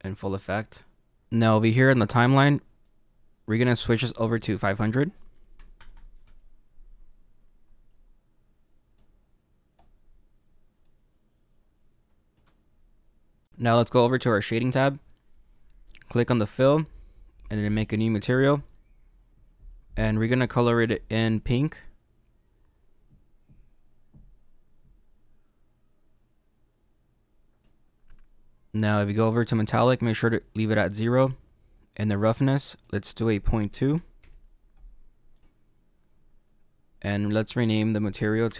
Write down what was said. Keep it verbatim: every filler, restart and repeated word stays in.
in full effect. Now over here in the timeline, we're going to switch this over to five hundred. Now let's go over to our shading tab, click on the fill, and then make a new material. And we're going to color it in pink. Now if you go over to metallic, make sure to leave it at zero. And the roughness, let's do a zero point two. And let's rename the material to